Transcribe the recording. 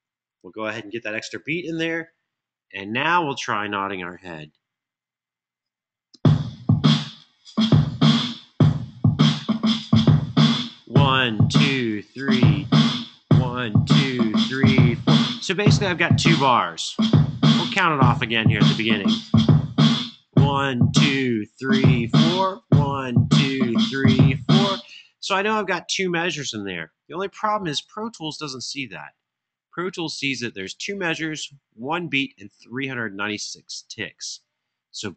We'll go ahead and get that extra beat in there. And now we'll try nodding our head. One, two, three. 1, 2, 3, 4. So basically I've got 2 bars. We'll count it off again here at the beginning. 1, 2, 3, 4. 1, 2, 3, 4. So I know I've got 2 measures in there. The only problem is Pro Tools doesn't see that. Pro Tools sees that there's 2 measures, 1 beat, and 396 ticks. So